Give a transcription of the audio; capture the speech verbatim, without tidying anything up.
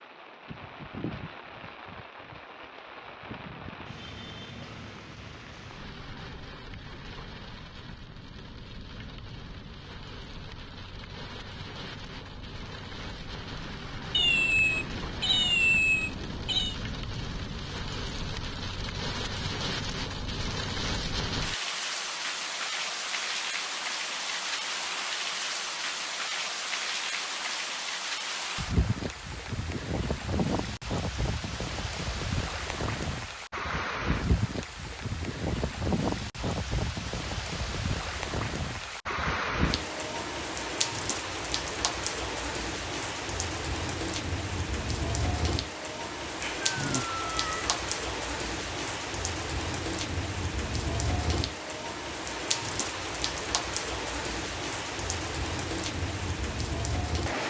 (no speech)